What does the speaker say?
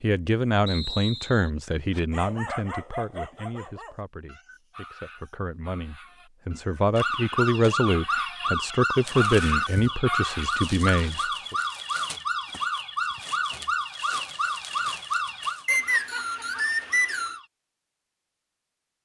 He had given out in plain terms that he did not intend to part with any of his property, except for current money, and Servadac, equally resolute, had strictly forbidden any purchases to be made.